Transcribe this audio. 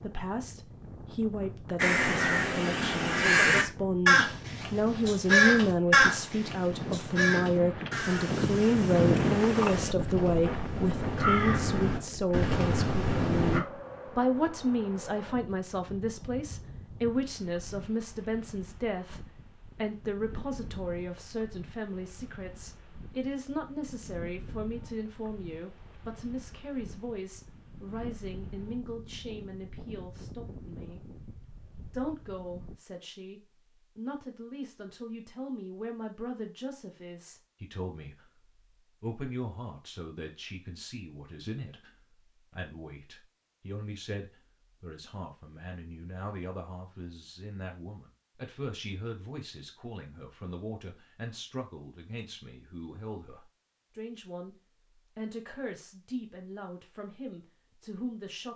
the past, he wiped that orchestra collection with a sponge. Now he was a new man with his feet out of the mire and a clean road all the rest of the way, with a clean, sweet soul for his companion. By what means I find myself in this place? A witness of Mr. Benson's death, and the repository of certain family secrets. It is not necessary for me to inform you, but Miss Carey's voice, rising in mingled shame and appeal, stopped me. "Don't go," said she. "Not at least until you tell me where my brother Joseph is." He told me, "Open your heart so that she can see what is in it, and wait." He only said, "There is half a man in you now, the other half is in that woman." At first she heard voices calling her from the water, and struggled against me who held her. Strange one, and a curse deep and loud from him to whom the shock